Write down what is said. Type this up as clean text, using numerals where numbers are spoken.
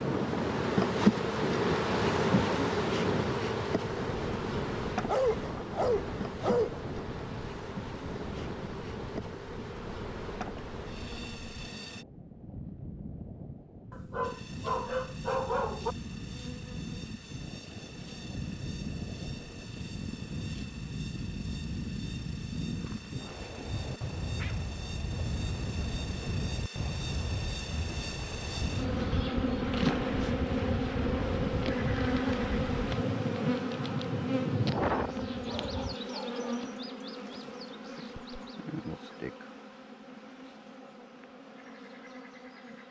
Stick.